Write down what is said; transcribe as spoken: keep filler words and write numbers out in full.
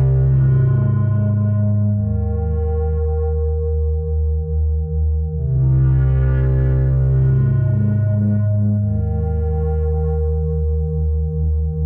(no speech)